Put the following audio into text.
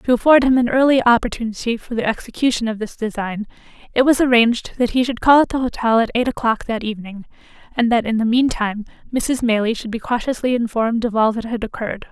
To afford him an early opportunity for the execution of this design, it was arranged that he should call at the hotel at 8 o'clock that evening, and that in the meantime Mrs. Maylie should be cautiously informed of all that had occurred.